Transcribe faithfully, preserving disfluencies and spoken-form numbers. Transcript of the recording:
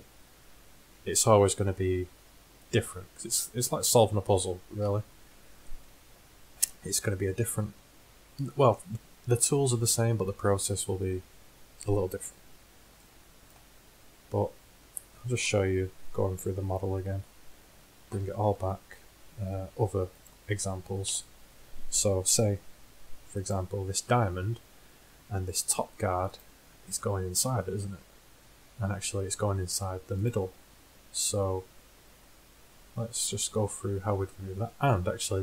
it's always going to be different. Cause it's it's like solving a puzzle, really. It's going to be a different. Well, the tools are the same, but the process will be a little different. But I'll just show you going through the model again. Bring it all back. Uh, other examples. So say, for example, this diamond and this top guard is going inside it, isn't it? And actually it's going inside the middle. So let's just go through how we'd do that. And actually